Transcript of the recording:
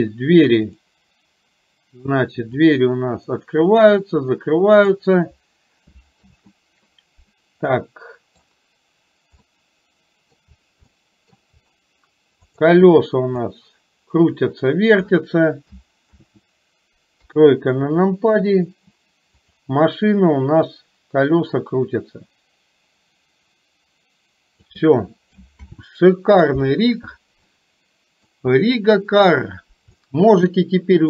двери. Значит, двери у нас открываются, закрываются. Так. Колеса у нас крутятся, вертятся. Тройка на нампаде. Машина у нас, колеса крутятся. Все. Шикарный риг. Ригакар. Можете теперь